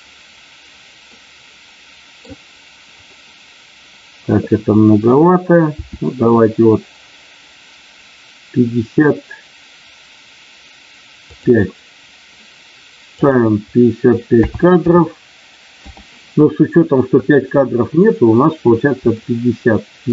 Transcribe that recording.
Так, это многовато. Ну, давайте вот 55. Ставим 55 кадров. Но с учетом, что 5 кадров нету, у нас получается 50.